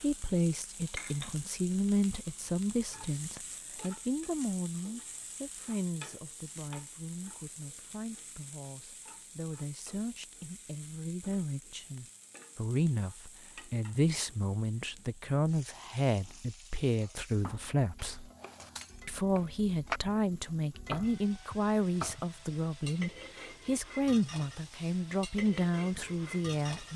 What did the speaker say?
He placed it in concealment at some distance, and in the morning the friends of the bridegroom could not find the horse, though they searched in every direction. Sure enough, at this moment the colonel's head appeared through the flaps. Before he had time to make any inquiries of the goblin, his grandmother came dropping down through the air